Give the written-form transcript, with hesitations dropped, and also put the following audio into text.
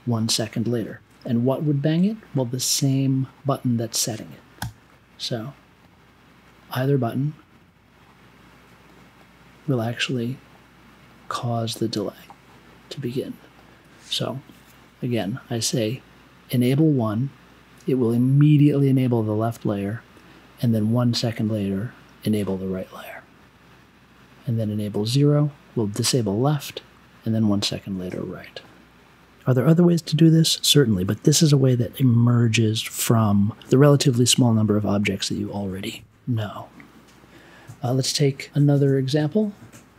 1 second later. And what would bang it? Well, the same button that's setting it. So either button will actually cause the delay to begin. So again, I say enable 1, it will immediately enable the left layer, and then 1 second later, enable the right layer. And then enable 0 will disable left, and then 1 second later, right. Are there other ways to do this? Certainly, but this is a way that emerges from the relatively small number of objects that you already know. Let's take another example.